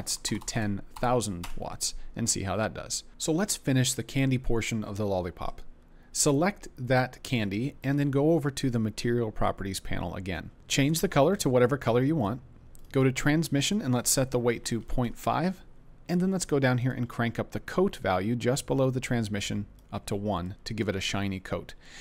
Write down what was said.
to 10,000 watts and see how that does. So let's finish the candy portion of the lollipop. Select that candy and then go over to the material properties panel again. Change the color to whatever color you want. Go to transmission and let's set the weight to 0.5. And then let's go down here and crank up the coat value just below the transmission up to 1 to give it a shiny coat.